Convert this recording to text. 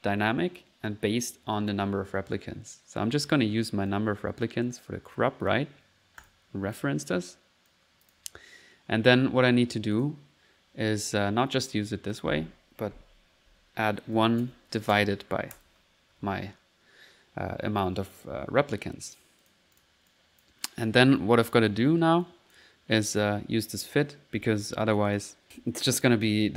dynamic and based on the number of replicants. So I'm just going to use my number of replicants for the crop, right? Reference this. And then what I need to do is not just use it this way, but add 1 divided by my amount of replicants. And then what I've got to do now is use this fit, because otherwise it's just going to be